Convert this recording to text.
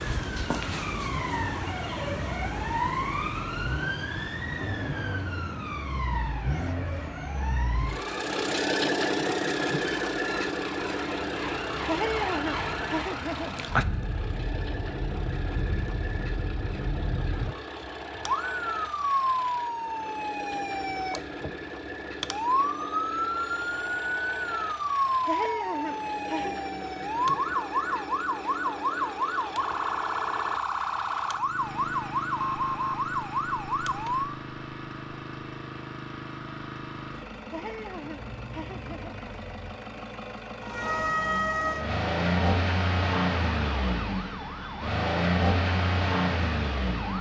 (no speech)